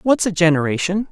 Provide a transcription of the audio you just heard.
What's a generation?